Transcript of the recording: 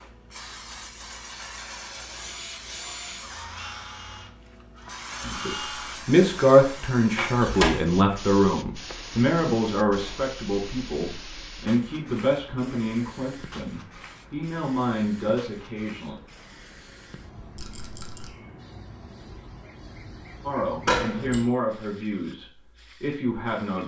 Miss Garth turned sharply and left the room. The Marrables are respectable people and keep the best company in Clifton. Female mind does occasionally borrow and hear more of her views, if you have no